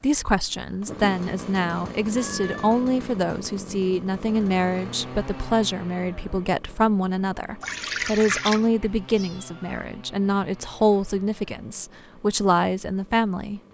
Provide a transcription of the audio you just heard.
These questions, then as now, existed only for those who see nothing in marriage but the pleasure married people get from one another, that is, only the beginnings of marriage, and not its whole significance, which lies in the family.